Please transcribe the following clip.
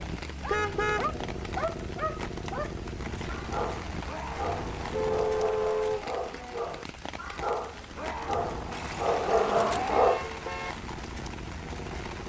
(no speech)